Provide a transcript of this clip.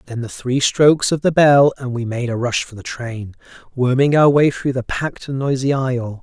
Then the 3 strokes of the bell, and we made a rush for the train, worming our way through the packed and noisy aisle.